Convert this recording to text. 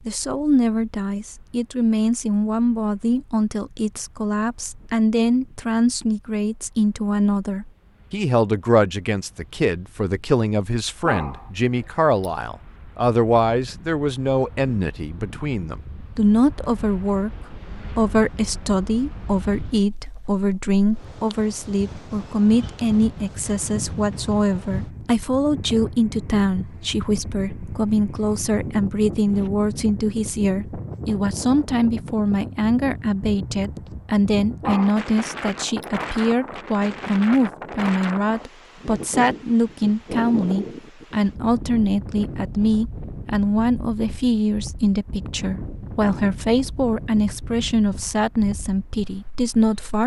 The soul never dies. It remains in one body until it's collapsed and then transmigrates into another. He held a grudge against the kid for the killing of his friend, Jimmy Carlisle. Otherwise, there was no enmity between them. Do not overwork, overstudy, overeat, overdrink, oversleep, or commit any excesses whatsoever. I followed you into town, she whispered, coming closer and breathing the words into his ear. It was some time before my anger abated, and then I noticed that she appeared quite unmoved by my wrath, but sat looking calmly and alternately at me and one of the figures in the picture, while her face bore an expression of sadness and pity. It is not far